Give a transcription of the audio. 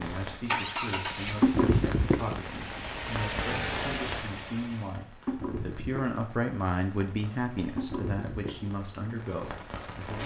I speak the truth, and no hypocrisy. And that such continued life, with a pure and upright mind, would be happiness to that which you must undergo as the